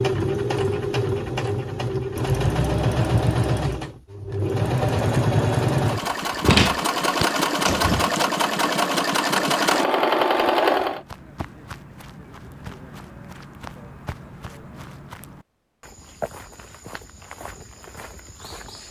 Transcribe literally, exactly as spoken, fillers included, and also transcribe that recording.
(no speech)